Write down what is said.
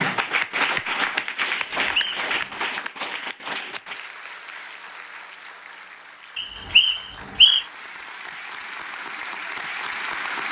(no speech)